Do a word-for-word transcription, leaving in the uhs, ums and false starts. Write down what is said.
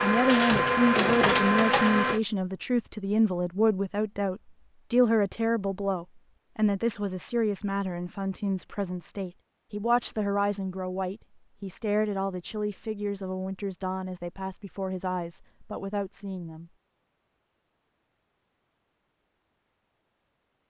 On the other hand, it seemed to her that the mere communication of the truth to the invalid would, without doubt, deal her a terrible blow, and that this was a serious matter in Fantine's present state. He watched the horizon grow white, he stared at all the chilly figures of a winter's dawn as they passed before his eyes, but without seeing them.